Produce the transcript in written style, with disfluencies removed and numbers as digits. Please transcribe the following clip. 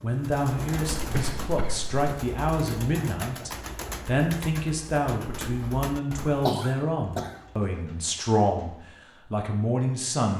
When thou hearest his clock strike the hours of midnight, then thinkest thou between 1 and 12 thereon, glowing and strong, like a morning sun